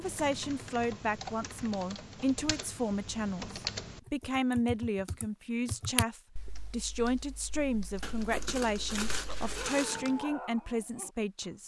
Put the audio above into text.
conversation flowed back once more into its former channels, became a medley of confused chaff, disjointed streams of congratulations, of toast drinking and pleasant speeches.